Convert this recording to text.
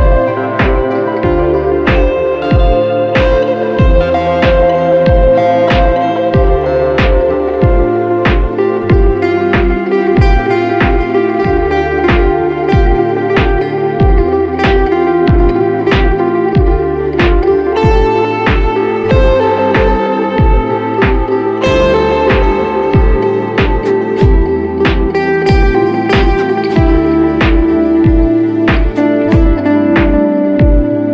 (no speech)